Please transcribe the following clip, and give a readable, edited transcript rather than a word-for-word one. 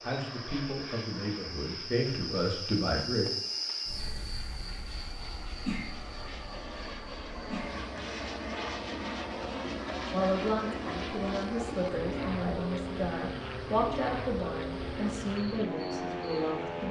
As the people of the neighborhood came to us to buy brick, while a blind man putting on his slippers and lighting his cigar walked out of the barn and soon their voices were lost.